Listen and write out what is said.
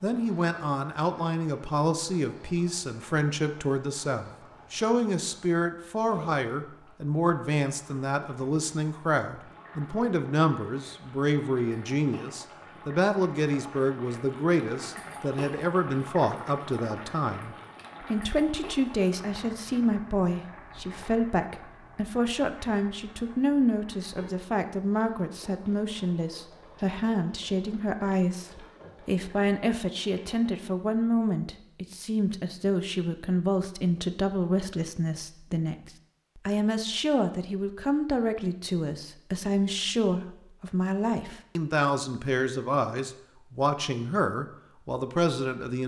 Then he went on outlining a policy of peace and friendship toward the South, showing a spirit far higher and more advanced than that of the listening crowd. In point of numbers, bravery, and genius, the Battle of Gettysburg was the greatest that had ever been fought up to that time. In 22 days I shall see my boy. She fell back, and for a short time she took no notice of the fact that Margaret sat motionless, her hand shading her eyes. If by an effort she attended for one moment, it seemed as though she were convulsed into double restlessness the next. I am as sure that he will come directly to us as I am sure of my life. 1,000 pairs of eyes watching her while the President of the